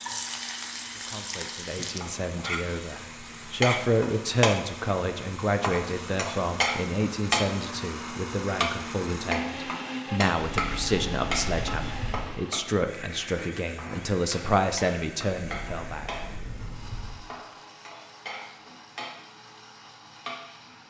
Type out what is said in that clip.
Conflict in 1870 over, Joffre returned to college and graduated therefrom in 1872 with the rank of full lieutenant. Now with the precision of a sledgehammer, it struck and struck again until the surprised enemy turned and fell back.